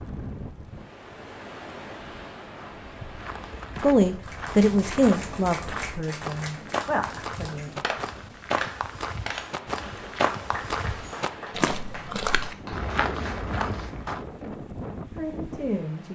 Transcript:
fully that it was his love person. Well, what do you mean? I do too.